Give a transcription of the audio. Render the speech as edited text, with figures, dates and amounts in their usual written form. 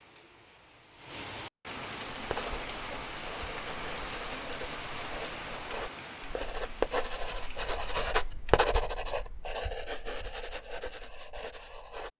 (no speech)